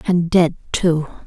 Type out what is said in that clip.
And dead too.